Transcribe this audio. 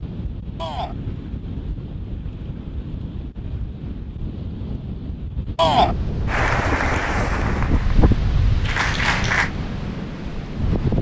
(no speech)